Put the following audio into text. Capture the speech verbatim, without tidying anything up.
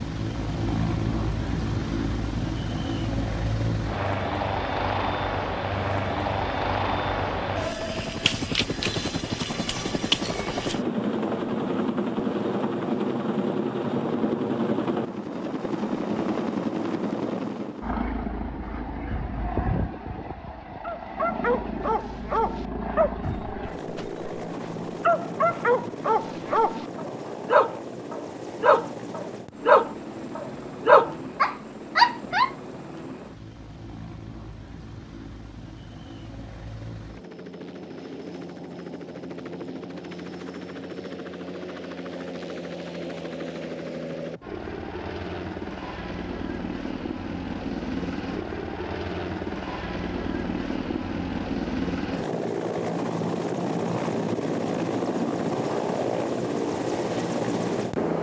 (no speech)